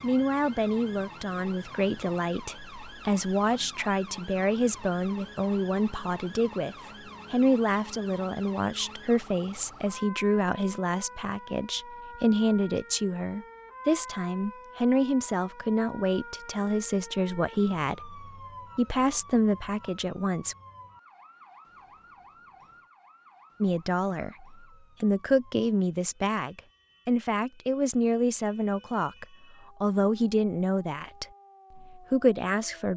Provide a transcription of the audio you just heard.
Meanwhile Benny looked on with great delight, as Watch tried to bury his bone with only one paw to dig with. Henry laughed a little and watched her face as he drew out his last package and handed it to her. This time, Henry himself could not wait to tell his sisters what he had. He passed them the package at once. Me $1, and the cook gave me this bag. In fact, it was nearly 7 o'clock, although he didn't know that. Who could ask for